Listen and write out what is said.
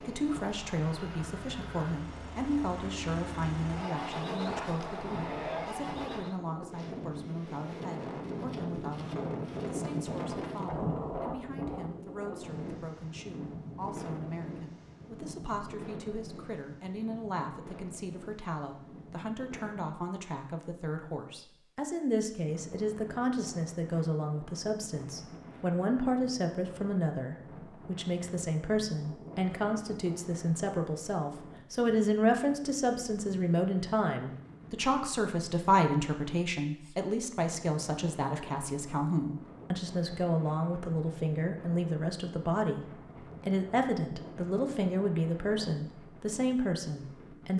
The 2 fresh trails would be sufficient for him, and he felt as sure of finding the direction in which both would lead, as if he had ridden alongside the horseman without a head, or him without a foot. The Saint's horse had followed, and behind him the roadster with the broken shoe, also an American. With this apostrophe to his critter ending in a laugh at the conceit of her tallow, the hunter turned off on the track of the 3rd horse. As in this case, it is the consciousness that goes along with the substance, when one part is separate from another, which makes the same person, and constitutes this inseparable self, so it is in reference to substances remote in time. The chalk surface defied interpretation, at least by skill such as that of Cassius Calhoun. Consciousness go along with the little finger and leave the rest of the body. It is evident the little finger would be the person, the same person, and